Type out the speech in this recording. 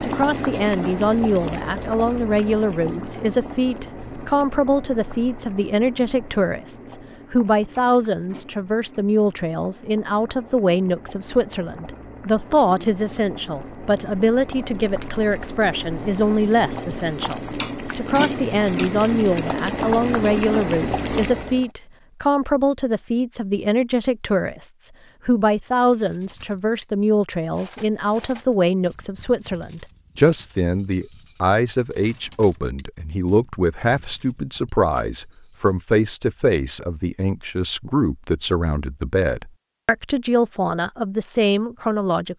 Across the Andes on muleback along the regular routes is a feat comparable to the feats of the energetic tourists who by thousands traverse the mule trails in out-of-the-way nooks of Switzerland. The thought is essential, but ability to give it clear expression is only less essential. To cross the Andes on muleback along the regular routes is a feat comparable to the feats of the energetic tourists who by thousands traverse the mule trails in out-of-the-way nooks of Switzerland. Just then the eyes of H opened, and he looked with half-stupid surprise from face to face of the anxious group that surrounded the bed. Arctogeal fauna of the same chronological